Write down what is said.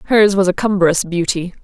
Hers was a cumbrous beauty,